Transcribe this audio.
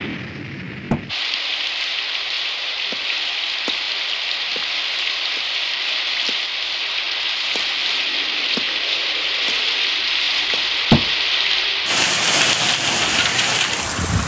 (no speech)